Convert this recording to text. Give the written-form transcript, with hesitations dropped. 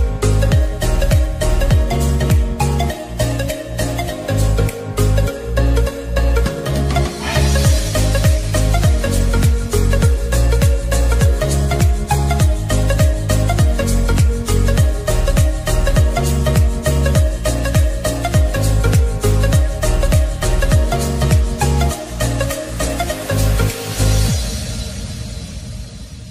(no speech)